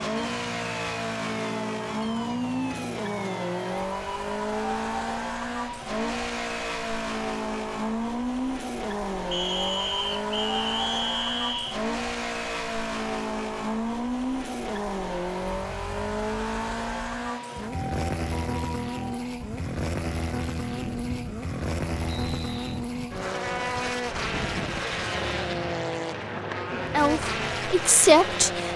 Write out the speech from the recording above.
Except